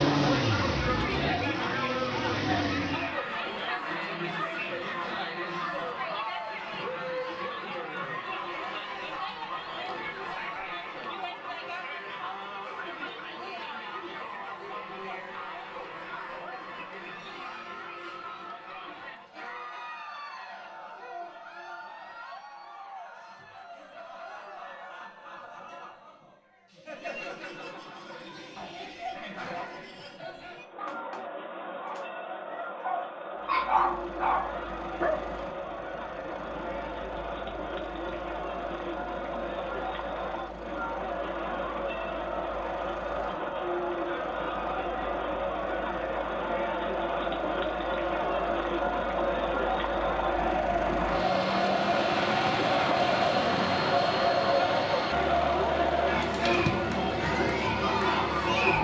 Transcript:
(no speech)